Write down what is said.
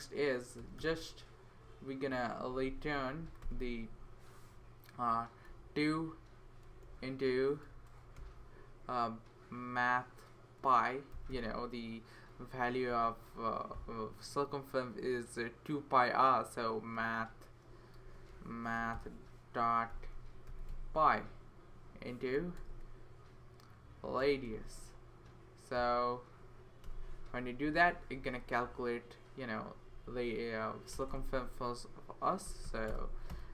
is just we're gonna return the 2 into math pi. You know, the value of circumference is 2 pi r, so math dot pi into radius. So when you do that, it's gonna calculate, you know, the circumference for us. So